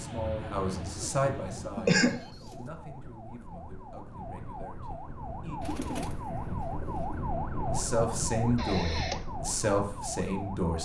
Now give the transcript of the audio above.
Small houses side by side, nothing to relieve them of their ugly regularity. Self-same door, self-same doorstep.